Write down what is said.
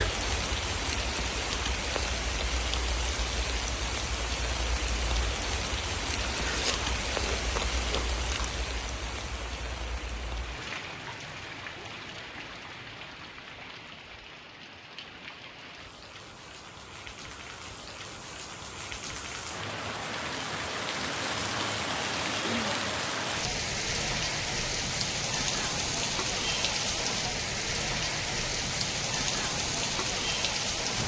(no speech)